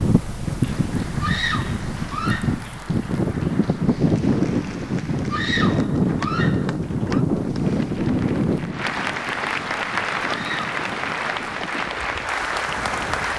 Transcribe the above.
(no speech)